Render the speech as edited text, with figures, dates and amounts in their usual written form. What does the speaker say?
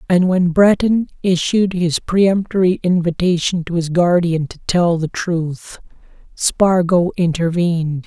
And when Breton issued his peremptory invitation to his guardian to tell the truth, Spargo intervened.